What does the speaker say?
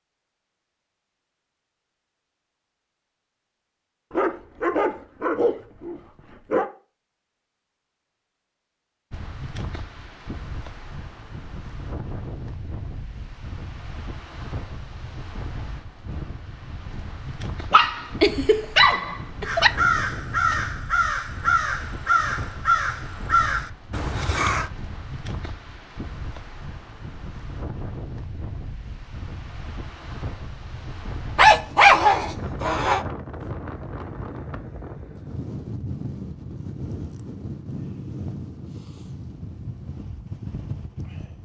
(no speech)